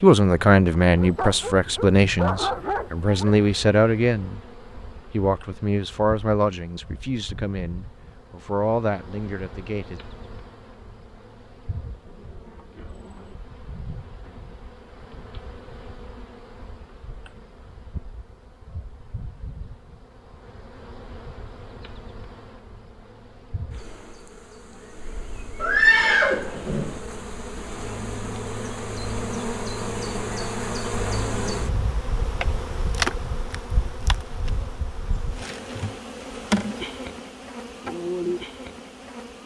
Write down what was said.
He wasn't the kind of man you pressed for explanations, and presently we set out again. He walked with me as far as my lodgings, refused to come in, but for all that lingered at the gate.